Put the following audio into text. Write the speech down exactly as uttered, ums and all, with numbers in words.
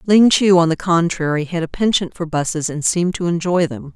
Ling Chu, on the contrary, had a penchant for buses and seemed to enjoy them.